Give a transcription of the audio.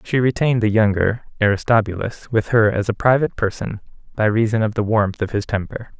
She retained the younger Aristobulus with her as a private person by reason of the warmth of his temper.